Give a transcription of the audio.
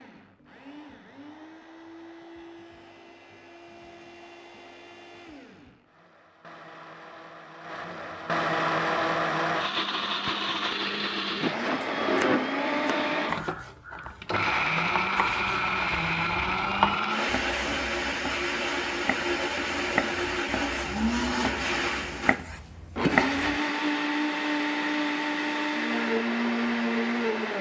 (no speech)